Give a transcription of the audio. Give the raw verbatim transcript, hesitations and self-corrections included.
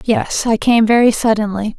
Yes, I came very suddenly.